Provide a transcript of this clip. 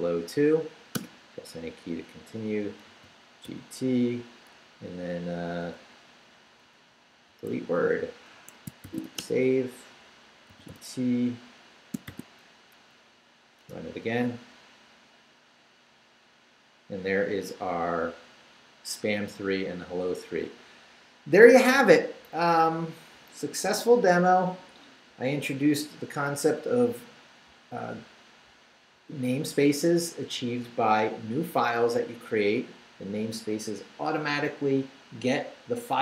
below 2. Press any key to continue. GT, and then delete word. Save. GT. Run it again. And there is our spam 3 and hello 3. There you have it. Successful demo. I introduced the concept of namespaces achieved by new files that you create. The namespaces automatically get the file